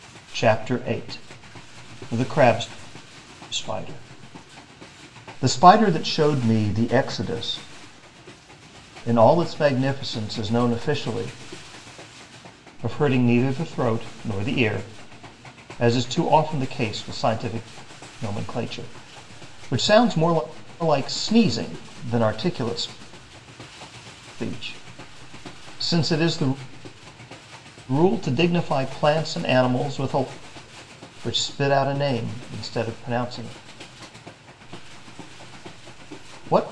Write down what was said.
Chapter 8 The Crab Spider. The spider that showed me the Exodus in all its magnificence is known officially of hurting neither the throat nor the ear, as is too often the case with scientific nomenclature, which sounds more like sneezing than articulate speech, since it is the rule to dignify plants and animals with a which spit out a name instead of pronouncing it. What